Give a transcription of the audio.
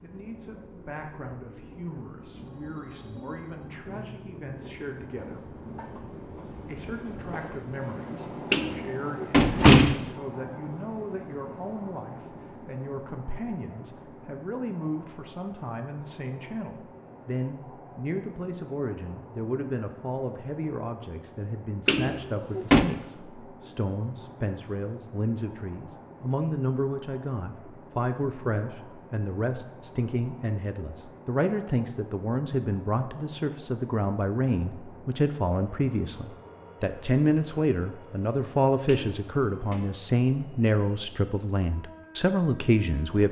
It needs a background of humorous, wearisome, or even tragic events shared together. A certain tract of memories, shared so that you know that your own life and your companions have really moved for some time in the same channel. Then, near the place of origin, there would have been a fall of heavier objects that had been snatched up with the snakes. Stones, fence rails, limbs of trees. Among the number which I got, 5 were fresh, and the rest stinking and headless. The writer thinks that the worms had been brought to the surface of the ground by rain, which had fallen previously. That 10 minutes later, another fall of fishes occurred upon this same narrow strip of land. On several occasions we have